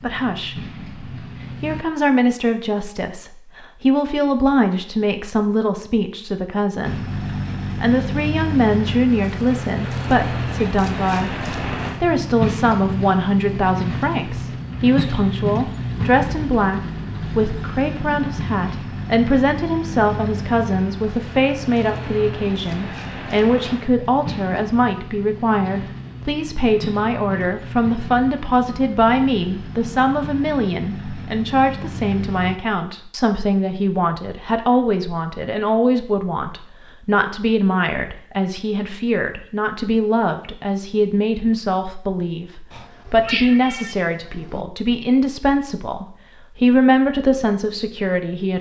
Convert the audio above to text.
But hush! Here comes our Minister of Justice. He will feel obliged to make some little speech to the cousin." And the 3 young men drew near to listen. "But," said Danglars, "there is still a sum of 100,000 francs." He was punctual, dressed in black, with crape round his hat, and presented himself at his cousin's with a face made up for the occasion, and which he could alter as might be required. "Please pay to my order, from the fund deposited by me, the sum of 1,000,000, and charge the same to my account." Something that he wanted, had always wanted, and always would want: not to be admired, as he had feared, not to be loved, as he had made himself believe, but to be necessary to people, to be indispensable. He remembered the sense of security he had